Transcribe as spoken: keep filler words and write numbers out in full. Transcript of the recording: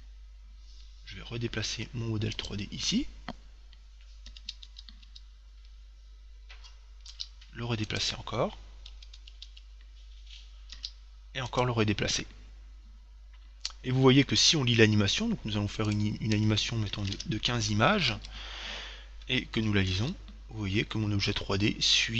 Je vais redéplacer mon modèle trois D ici. Le redéplacer encore. Et encore le redéplacer. Et vous voyez que si on lit l'animation, donc nous allons faire une, une animation mettons de, de quinze images, et que nous la lisons, vous voyez que mon objet trois D suit